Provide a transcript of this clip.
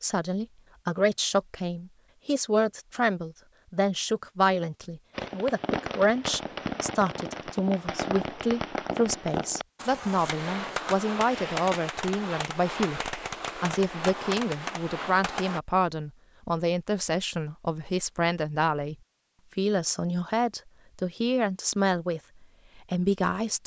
Suddenly a great shock came. His world trembled, then shook violently, and with a quick wrench started to move swiftly through space. That nobleman was invited over to England by Philip, as if the king would grant him a pardon on the intercession of his friend and ally. "Feelers on your head, to hear and to smell with, and big eyes